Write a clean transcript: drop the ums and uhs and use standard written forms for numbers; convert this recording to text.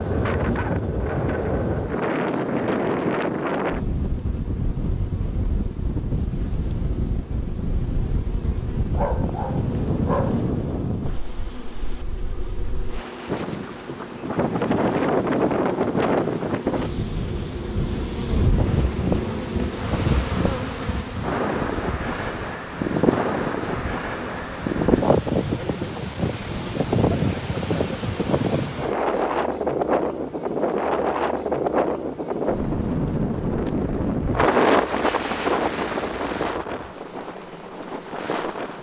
(no speech)